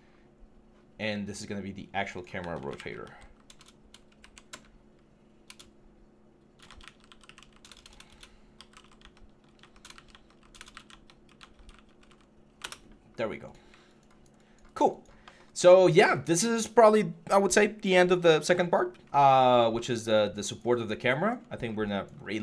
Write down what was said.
And this is going to be the actual camera rotator. There we go. Cool. So yeah, this is probably, I would say, the end of the second part, which is the support of the camera. I think we're in a really